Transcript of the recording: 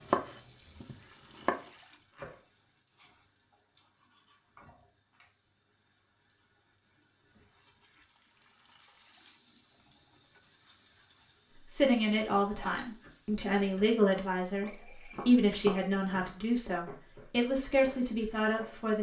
sitting in it all the time. To any legal adviser, even if she had known how to do so, it was scarcely to be thought of for the